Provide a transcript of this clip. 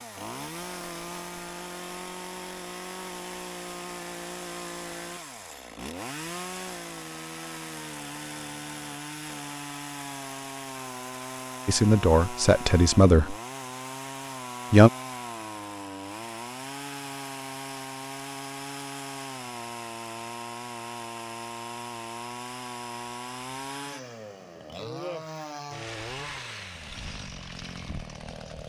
Facing the door sat Teddy's mother. Young